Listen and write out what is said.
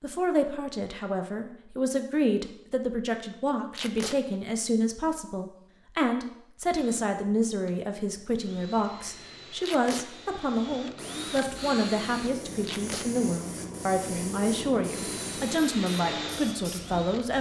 Before they parted, however, it was agreed that the projected walk should be taken as soon as possible, and, setting aside the misery of his quitting their box, she was, upon the whole, left one of the happiest creatures in the world. Arthur, I assure you, a gentleman-like, good sort of fellow,